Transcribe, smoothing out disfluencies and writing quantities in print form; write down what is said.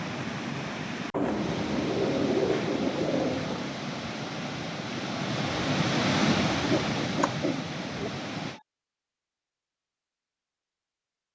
(no speech)